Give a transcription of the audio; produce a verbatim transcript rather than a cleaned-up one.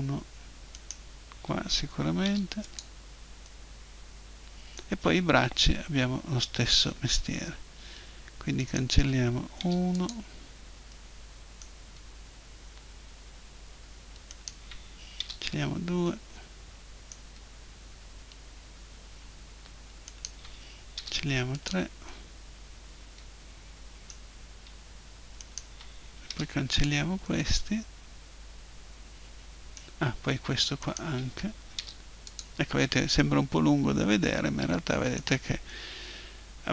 uno qua sicuramente, e poi i bracci abbiamo lo stesso mestiere, quindi cancelliamo uno, cancelliamo due, cancelliamo tre, poi cancelliamo questi, ah, poi questo qua anche, ecco, vedete, sembra un po' lungo da vedere, ma in realtà vedete che